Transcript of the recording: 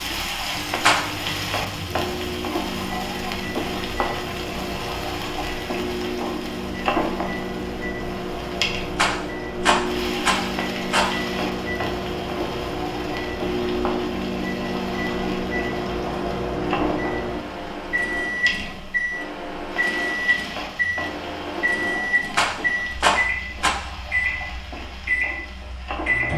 (no speech)